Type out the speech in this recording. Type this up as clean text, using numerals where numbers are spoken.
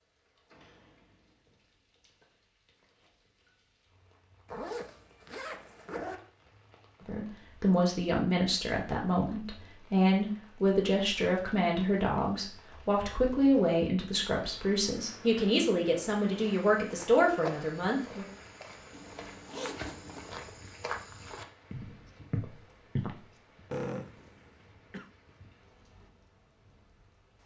was the young minister at that moment, and, with a gesture of command to her dogs, walked quickly away into the scrub spruces. You can easily get someone to do your work at the store for another month.